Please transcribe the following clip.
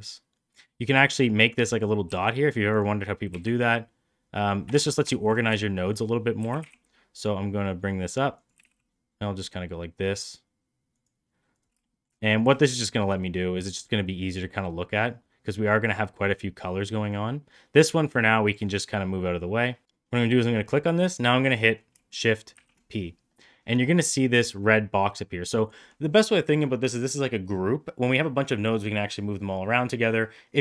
You can actually make this like a little dot here if you ever wondered how people do that. This just lets you organize your nodes a little bit more. So I'm going to bring this up and I'll just kind of go like this. And what this is just going to let me do is it's just going to be easier to kind of look at because we are going to have quite a few colors going on. This one for now, we can just kind of move out of the way. What I'm going to do is I'm going to click on this. Now I'm going to hit Shift P. And you're going to see this red box appear. So the best way of thinking about this is like a group. When we have a bunch of nodes, we can actually move them all around together.